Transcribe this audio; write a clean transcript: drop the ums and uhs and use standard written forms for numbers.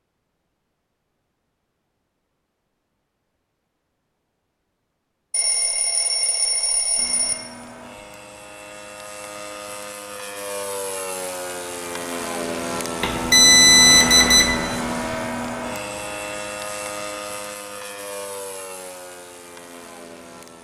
(no speech)